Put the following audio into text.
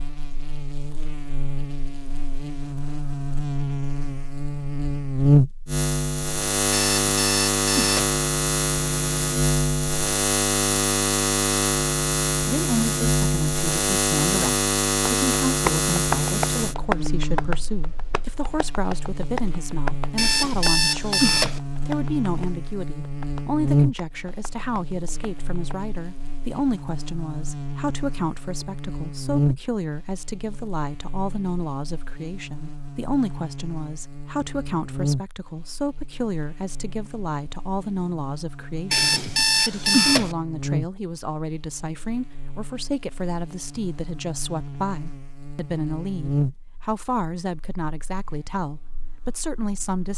He should pursue. If the horse browsed with a bit in his mouth and a saddle on his shoulder, there would be no ambiguity, only the conjecture as to how he had escaped from his rider. The only question was, how to account for a spectacle so peculiar as to give the lie to all the known laws of creation. The only question was, how to account for a spectacle so peculiar as to give the lie to all the known laws of creation. Should he continue along the trail he was already deciphering, or forsake it for that of the steed that had just swept by? Had been in the lead. How far, Zeb could not exactly tell, but certainly some distance